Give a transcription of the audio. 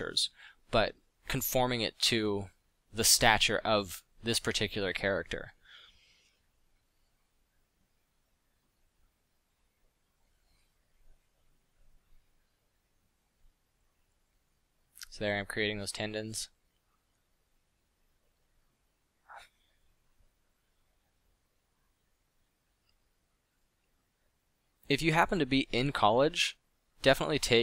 but conforming it to the stature of this particular character. So there I'm creating those tendons. If you happen to be in college, definitely take